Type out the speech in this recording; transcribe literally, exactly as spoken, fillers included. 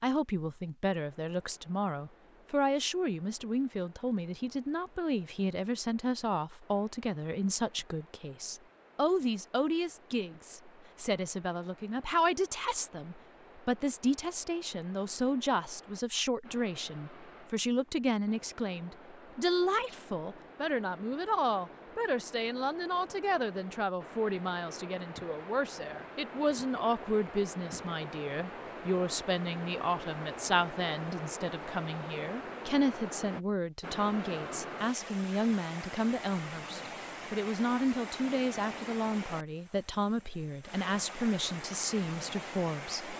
I hope you will think better of their looks to morrow, for I assure you Mr. Wingfield told me that he did not believe he had ever sent us off altogether in such good case." "Oh, these odious gigs!" said Isabella, looking up. "How I detest them!" But this detestation, though so just, was of short duration, for she looked again and exclaimed, "Delightful! Better not move at all. Better stay in London altogether than travel forty miles to get into a worse air." "It was an awkward business, my dear, your spending the autumn at Southend instead of coming here." Kenneth had sent word to Tom Gates asking the young man to come to Elmhurst, but it was not until two days after the lawn party that Tom appeared and asked permission to see Mister Forbes.